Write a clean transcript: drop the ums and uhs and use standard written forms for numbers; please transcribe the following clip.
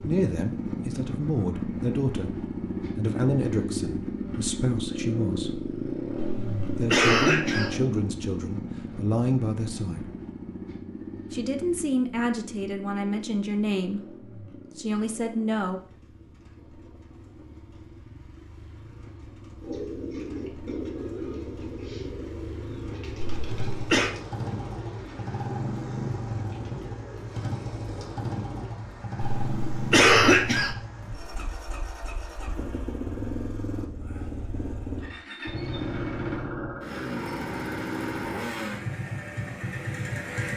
Near them is that of Maud, their daughter, and of Alan Edrickson, whose spouse she was. Their children and children's children are lying by their side. She didn't seem agitated when I mentioned your name. She only said no.